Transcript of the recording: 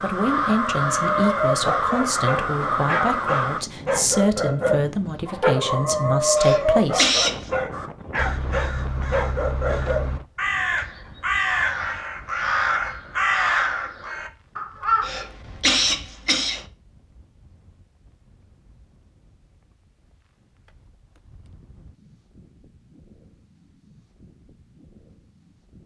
But when entrance and egress are constant or require backgrounds, certain further modifications must take place.